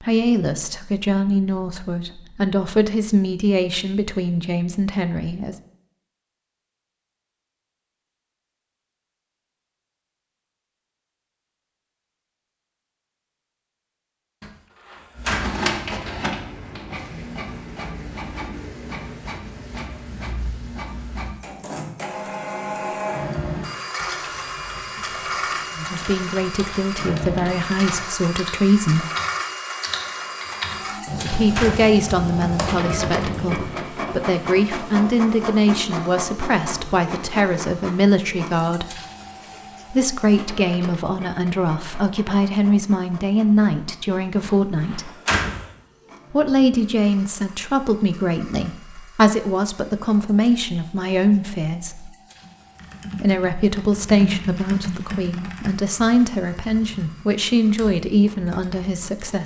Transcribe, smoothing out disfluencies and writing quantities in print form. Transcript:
Hyalus took a journey northward and offered his mediation between James and Henry as being rated guilty of the very highest sort of treason. The people gazed on the melancholy spectacle, but their grief and indignation were suppressed by the terrors of a military guard. This great game of honour and ruff occupied Henry's mind day and night during a fortnight. What Lady Jane said troubled me greatly, as it was but the confirmation of my own fears. In a reputable station about the Queen, and assigned her a pension which she enjoyed even under his success.